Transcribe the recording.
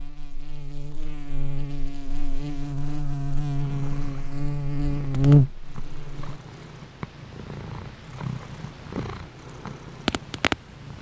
(no speech)